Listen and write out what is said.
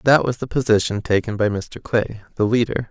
That was the position taken by Mr. Clay, the leader.